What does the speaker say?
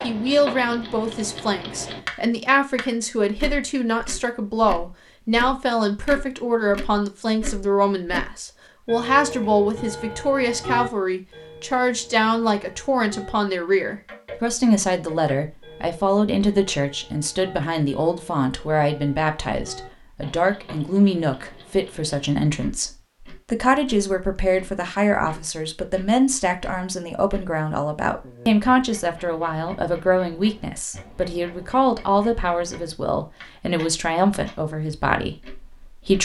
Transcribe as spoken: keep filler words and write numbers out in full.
He wheeled round both his flanks, and the Africans, who had hitherto not struck a blow, now fell in perfect order upon the flanks of the Roman mass, while Hasdrubal with his victorious cavalry charged down like a torrent upon their rear. Thrusting aside the letter, I followed into the church and stood behind the old font where I had been baptized, a dark and gloomy nook fit for such an entrance. The cottages were prepared for the higher officers, but the men stacked arms in the open ground all about. He became conscious after a while of a growing weakness, but he had recalled all the powers of his will, and it was triumphant over his body.